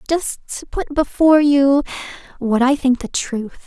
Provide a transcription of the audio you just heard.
just put before you what I think the truth.